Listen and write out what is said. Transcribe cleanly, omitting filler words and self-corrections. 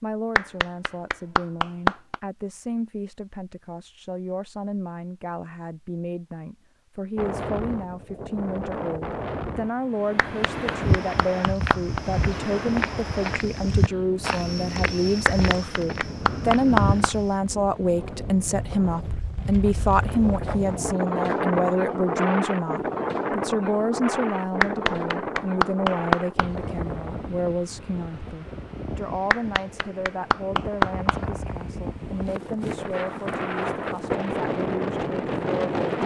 "My lord Sir Launcelot," said Dame Elaine, "at this same feast of Pentecost shall your son and mine, Galahad, be made knight, for he is fully now 15 winter old." Then our Lord cursed the tree that bare no fruit, that betokeneth the fig tree unto Jerusalem, that had leaves and no fruit. Then anon Sir Launcelot waked, and set him up, and bethought him what he had seen there, and whether it were dreams or not. But Sir Bors and Sir Lionel departed, and within a while they came to Camelot, where was King Arthur. Enter all the knights hither that hold their lands of this castle, and make them to swear for to use the customs that were used heretofore